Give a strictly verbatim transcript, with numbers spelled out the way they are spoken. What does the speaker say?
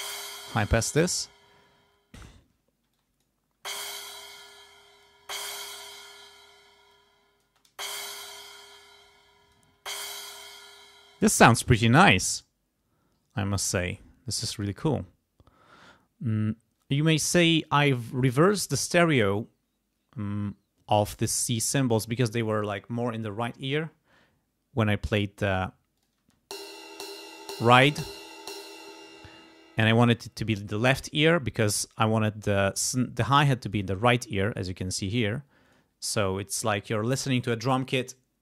high pass this. This sounds pretty nice, I must say. This is really cool. Mm, you may say I've reversed the stereo um, of the C cymbals because they were like more in the right ear when I played the ride. And I wanted it to be the left ear because I wanted the, the hi-hat to be in the right ear, as you can see here. So it's like you're listening to a drum kit